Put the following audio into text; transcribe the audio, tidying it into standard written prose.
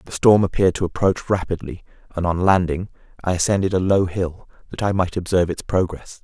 The storm appeared to approach rapidly, and on landing, I ascended a low hill that I might observe its progress.